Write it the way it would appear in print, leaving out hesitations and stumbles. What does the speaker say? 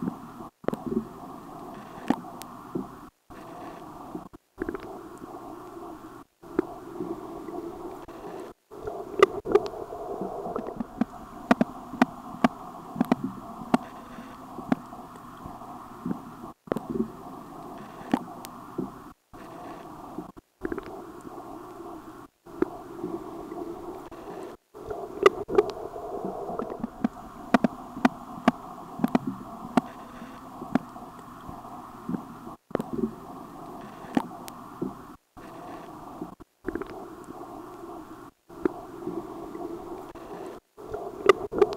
(no speech)